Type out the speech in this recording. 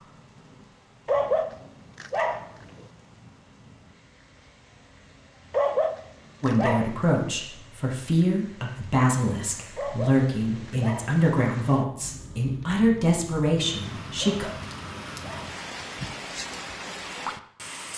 When dared approach, for fear of the basilisk lurking in its underground vaults, in utter desperation, she cooked.